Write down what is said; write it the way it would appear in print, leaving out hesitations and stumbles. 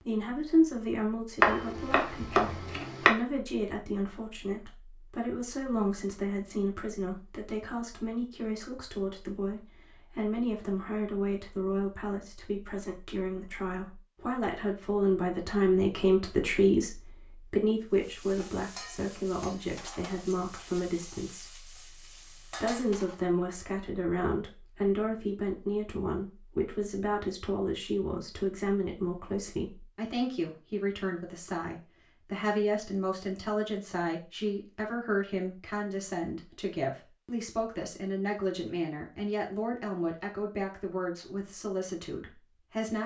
The inhabitants of the Emerald City were polite people, and never jeered at the unfortunate, but it was so long since they had seen a prisoner that they cast many curious looks towards the boy, and many of them hurried away to the royal palace to be present during the trial. Twilight had fallen by the time they came to the trees, beneath which were the black circular objects they had marked from a distance. Dozens of them were scattered around, and Dorothy bent near to one, which was about as tall as she was, to examine it more closely. "I thank you," he returned with a sigh, the heaviest and most intelligent sigh she ever heard him condescend to give. He spoke this in a negligent manner, and yet Lord Elmwood echoed back the words with solicitude. "Has not